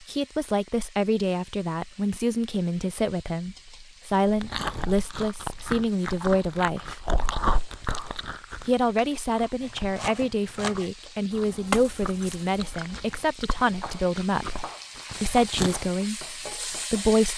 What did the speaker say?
Keith was like this every day after that when Susan came in to sit with him. Silent, listless, seemingly devoid of life. He had already sat up in a chair every day for a week, and he was in no further need of medicine, except a tonic to build him up. He said she was going. The boys